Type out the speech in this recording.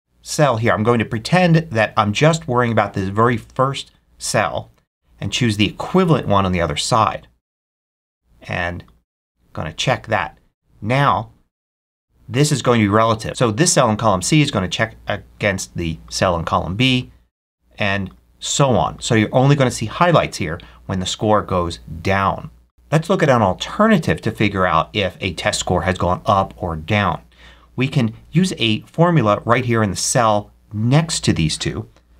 cell here. I'm going to pretend that I'm just worrying about this very first cell and choose the equivalent one on the other side. And I'm going to check that. Now this is going to be relative. So this cell in column C is going to check against the cell in column B and so on. So you're only going to see highlights here when the score goes down. Let's look at an alternative to figure out if a test score has gone up or down. We can use a formula right here in the cell next to these two.